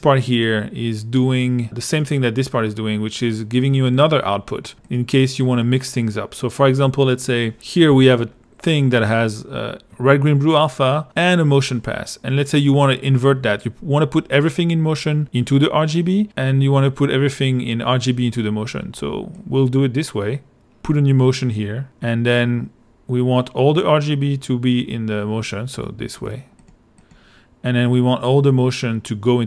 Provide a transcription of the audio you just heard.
part here is doing the same thing that this part is doing, which is giving you another output in case you want to mix things up. So for example, let's say here we have a thing that has red, green, blue alpha and a motion pass. And let's say you want to invert that. You want to put everything in motion into the RGB and you want to put everything in RGB into the motion. So we'll do it this way. Put a new motion here. And then we want all the RGB to be in the motion. So this way. And then we want all the motion to go